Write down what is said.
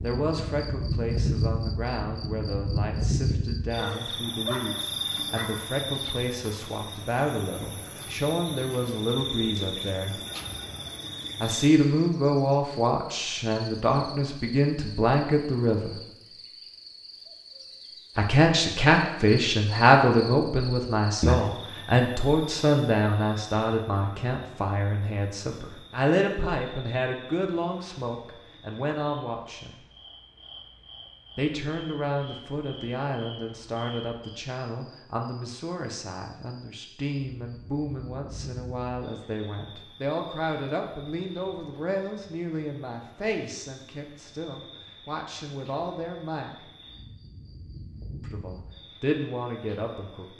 There was freckled places on the ground where the light sifted down through the leaves, and the freckled places swapped about a little, showing there was a little breeze up there. I see the moon go off watch, and the darkness begin to blanket the river. I catch a catfish and haggled him open with my saw, and towards sundown I started my campfire and had supper. I lit a pipe and had a good long smoke, and went on watching. They turned around the foot of the island and started up the channel on the Missouri side, under steam and booming once in a while as they went. They all crowded up and leaned over the rails nearly in my face and kept still, watching with all their might. Didn't want to get up and cook